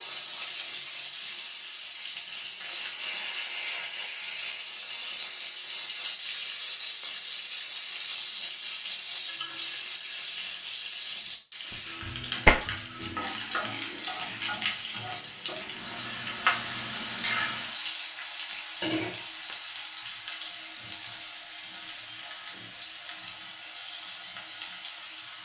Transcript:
(no speech)